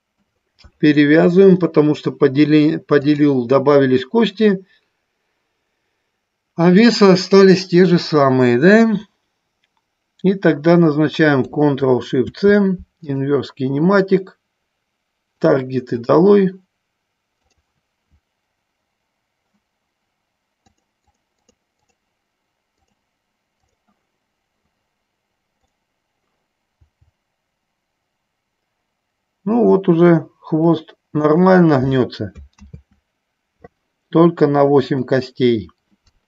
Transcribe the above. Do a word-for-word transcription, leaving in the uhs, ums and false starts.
Перевязываем, потому что подели, поделил, добавились кости. А веса остались те же самые, да? И тогда назначаем контрол-шифт-C, инверс кинематик, таргеты долой. Ну вот уже хвост нормально гнется, только на восемь костей.